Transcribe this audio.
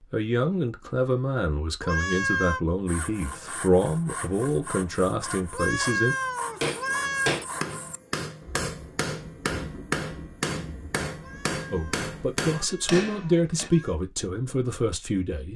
A young and clever man was coming into that lonely heath from, of all contrasting places, but gossips will not dare to speak of it to him for the first few days.